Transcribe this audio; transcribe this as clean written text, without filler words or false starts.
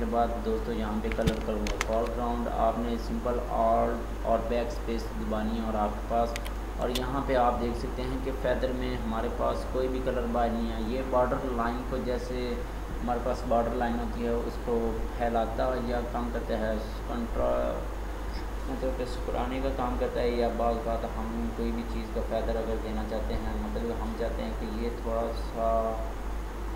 के बाद दोस्तों यहाँ पे कलर करूँगा फॉरग्राउंड। आपने सिंपल ऑल्ट और बैक स्पेस दबानी है और आपके पास, और यहाँ पे आप देख सकते हैं कि फेदर में हमारे पास कोई भी कलर बाहर नहीं है। ये बॉर्डर लाइन को, जैसे हमारे पास बॉर्डर लाइन होती है, उसको फैलाता या काम करता है, मतलब कि सुकराने का काम करता है, या बाज़ बात हम कोई भी चीज़ का फेदर अगर देना चाहते हैं, मतलब हम चाहते हैं कि ये थोड़ा सा